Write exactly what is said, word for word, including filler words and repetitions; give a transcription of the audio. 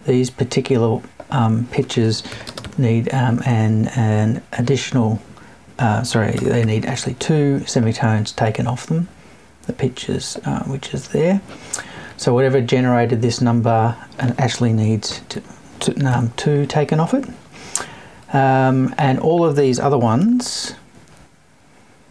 These particular um, pictures need um, an, an additional, uh, sorry, they need actually two semitones taken off them, the pictures uh, which is there. So whatever generated this number actually needs to, to, um, two taken off it. Um, and all of these other ones